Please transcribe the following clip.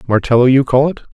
Martello, you call it?